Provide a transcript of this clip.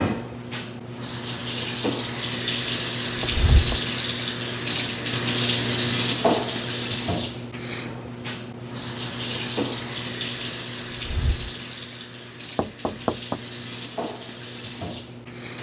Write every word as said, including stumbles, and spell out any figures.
(no speech)